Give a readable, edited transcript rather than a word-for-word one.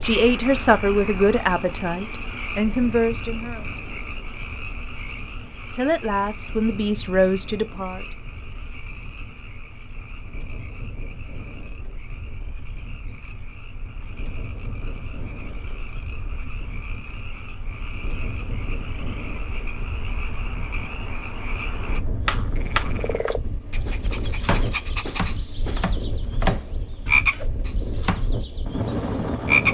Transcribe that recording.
She ate her supper with a good appetite, and conversed in her own, till at last, when the Beast rose to depart,